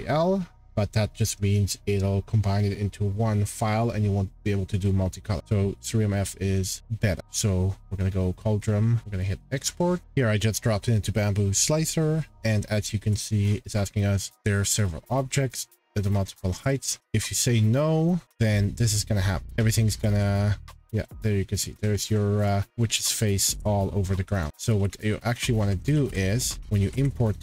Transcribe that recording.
L, but that just means it'll combine it into one file and you won't be able to do multicolor. So SurrealMF is better. So we're going to go Cauldron. We're going to hit export. Here I just dropped it into Bamboo Slicer. And as you can see, it's asking us, there are several objects. There are multiple heights. If you say no, then this is going to happen. Everything's going to... Yeah, there you can see there's your witch's face all over the ground. So what you actually want to do is when you import